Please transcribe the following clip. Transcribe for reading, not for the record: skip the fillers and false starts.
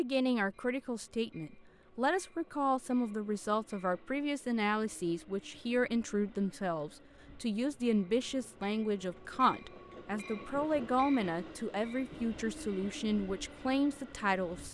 Beginning our critical statement, let us recall some of the results of our previous analyses which here intrude themselves, to use the ambitious language of Kant as the prolegomena to every future solution which claims the title of